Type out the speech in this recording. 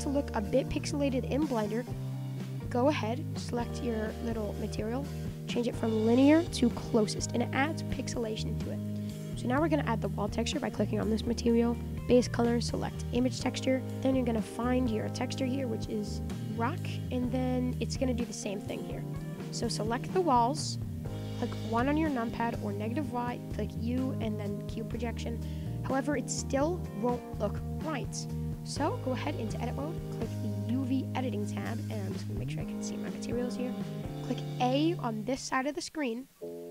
to look a bit pixelated in Blender, go ahead, select your little material, change it from linear to closest, and it adds pixelation to it. So now we're going to add the wall texture by clicking on this material, base color, select image texture, then you're going to find your texture here, which is rock, and then it's going to do the same thing here. So select the walls, click 1 on your numpad or -Y, click U, and then cube projection. However, it still won't look right. So go ahead into edit mode, click the UV editing tab, and I'm just going to make sure I can see my materials here. Click A on this side of the screen,